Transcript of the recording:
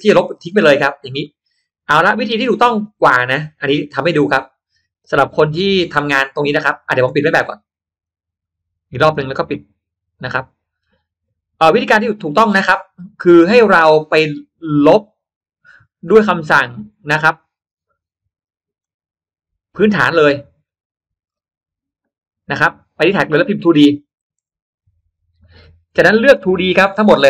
ที่จะลบทิ้งไปเลยครับอย่างนี้เอาละวิธีที่ถูกต้องกว่านะอันนี้ทำให้ดูครับสำหรับคนที่ทำงานตรงนี้นะครับเดี๋ยวผมปิดไว้แบบก่อนอีกรอบหนึ่งแล้วก็ปิดนะครับวิธีการที่ถูกต้องนะครับคือให้เราไปลบด้วยคำสั่งนะครับพื้นฐานเลยนะครับไปที่แท็กเลยแล้วพิมพ์ 2D จากนั้นเลือก 2D ครับทั้งหมดเลย